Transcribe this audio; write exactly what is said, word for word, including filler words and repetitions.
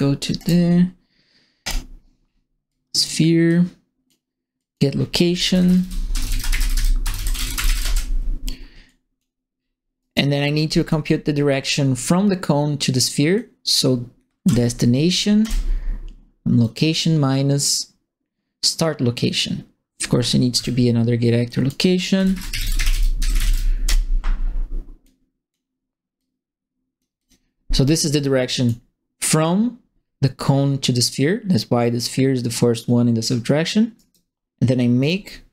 go to the sphere, get location, and then I need to compute the direction from the cone to the sphere. So destination, location minus start location. Of course, it needs to be another get actor location. So this is the direction from the cone to the sphere. That's why the sphere is the first one in the subtraction. And then I make